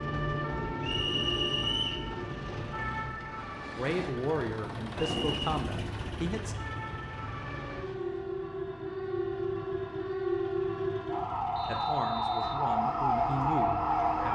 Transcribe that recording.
Brave warrior in physical combat. He hits. At arms with one whom he knew